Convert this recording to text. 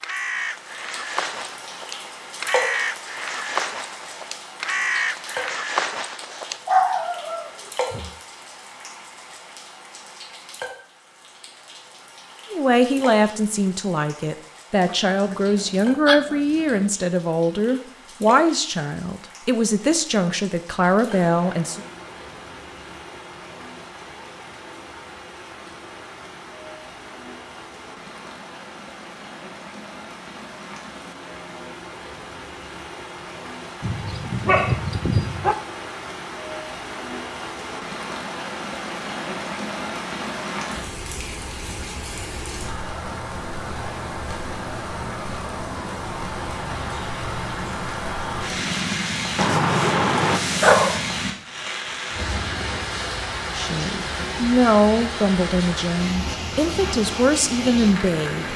Anyway, he laughed and seemed to like it. That child grows younger every year instead of older. Wise child. It was at this juncture that Clara Belle and No, grumbled Imogen. Infant is worse even than babe.